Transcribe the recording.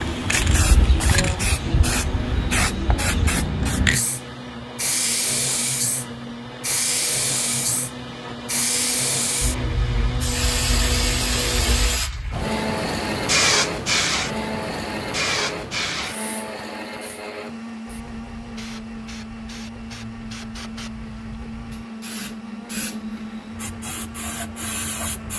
(no speech)